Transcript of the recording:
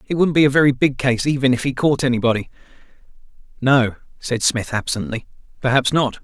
It wouldn't be a very big case even if he caught anybody." "No," said Smith absently. "Perhaps not.